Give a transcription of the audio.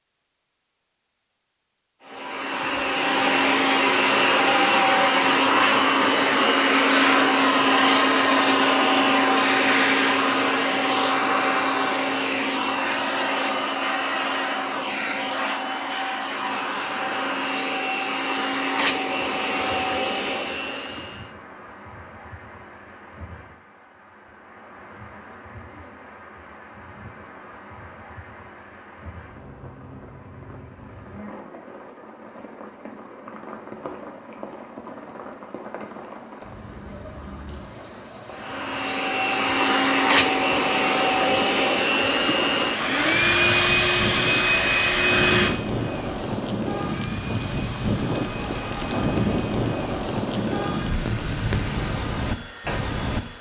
(no speech)